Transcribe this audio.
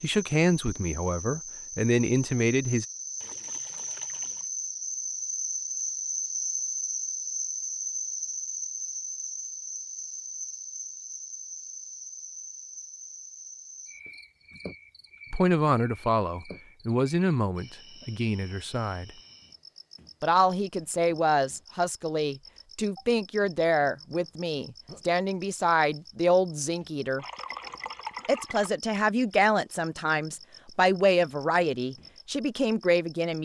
He shook hands with me, however, and then intimated his point of honor to follow, and was in a moment again at her side. But all he could say was, huskily, "To think you're there, with me, standing beside the old zinc-eater." "It's pleasant to have you gallant sometimes, by way of variety." She became grave again